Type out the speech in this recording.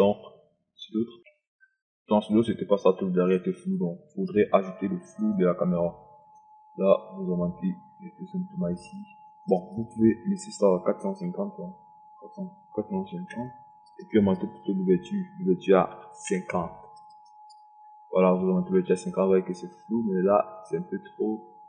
Donc, dans studio, c'était pas ça, tout derrière était flou, donc il faudrait ajouter le flou de la caméra. Là, vous augmentez tout simplement ici. Bon, vous pouvez laisser ça à 450, hein. 450, et puis augmenter plutôt l'ouverture à 50. Voilà, vous augmentez l'ouverture à 50, vous voyez que c'est flou, mais là, c'est un peu trop